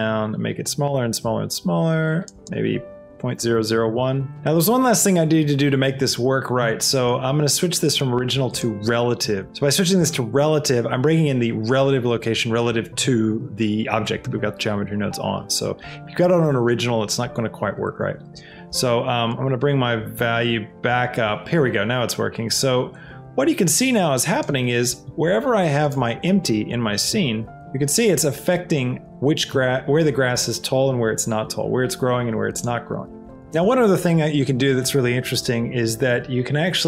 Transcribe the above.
down and make it smaller and smaller and smaller. Maybe 0.001. Now there's one last thing I need to do to make this work right. So I'm going to switch this from original to relative. So by switching this to relative, I'm bringing in the relative location relative to the object that we've got the geometry nodes on. So if you've got it on original, it's not going to quite work right. So I'm going to bring my value back up. Here we go. Now it's working. So what you can see now is happening is wherever I have my empty in my scene, you can see it's affecting where the grass is tall and where it's not tall, where it's growing and where it's not growing. Now, one other thing that you can do that's really interesting is that you can actually